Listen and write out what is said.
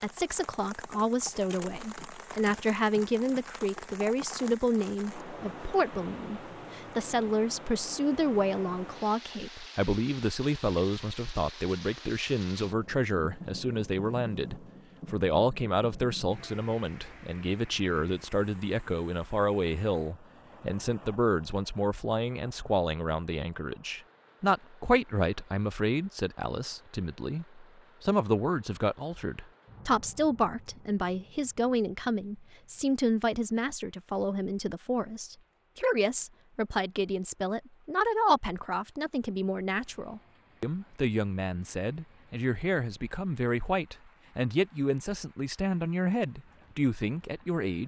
At 6 o'clock, all was stowed away, and after having given the creek the very suitable name of Port Balloon, the settlers pursued their way along Claw Cape. I believe the silly fellows must have thought they would break their shins over treasure as soon as they were landed, for they all came out of their sulks in a moment, and gave a cheer that started the echo in a faraway hill, and sent the birds once more flying and squalling around the anchorage. "Not quite right, I'm afraid," said Alice, timidly. "Some of the words have got altered." Top still barked, and by his going and coming, seemed to invite his master to follow him into the forest. "Curious," replied Gideon Spilett. "Not at all, Pencroft. Nothing can be more natural." "The young man said, and your hair has become very white, and yet you incessantly stand on your head. Do you think, at your age,